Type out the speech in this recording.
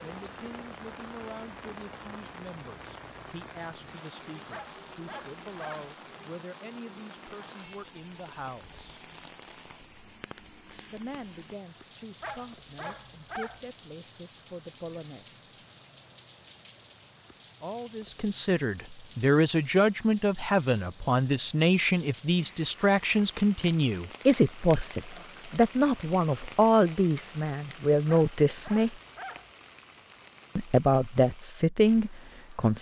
When the king was looking around for the accused members, he asked for the speaker, who stood below, whether any of these persons were in the house. The man began to choose partners and take their places for the Polonaise. All this considered, there is a judgment of heaven upon this nation if these distractions continue. Is it possible that not one of all these men will notice me? About that sitting